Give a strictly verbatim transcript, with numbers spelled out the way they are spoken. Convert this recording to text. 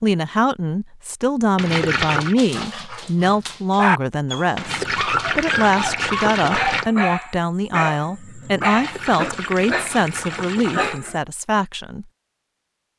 Lena Houghton, still dominated by me, knelt longer than the rest, but at last she got up and walked down the aisle, and I felt a great sense of relief and satisfaction.